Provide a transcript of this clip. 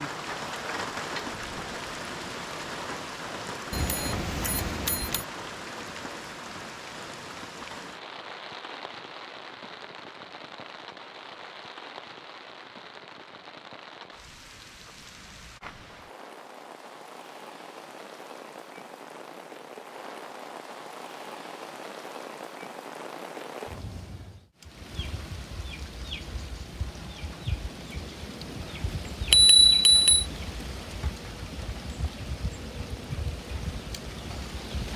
(no speech)